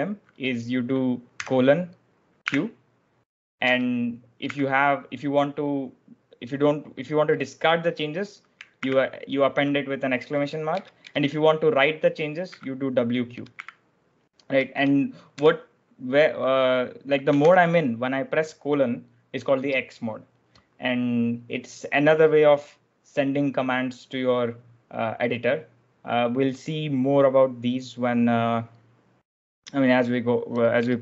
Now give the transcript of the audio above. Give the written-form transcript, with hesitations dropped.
is you do :q, and if you want to discard the changes, you append it with an exclamation mark, and if you want to write the changes, you do WQ, right? And like the mode I'm in when I press : is called the X mode, and it's another way of sending commands to your editor. We'll see more about these when as we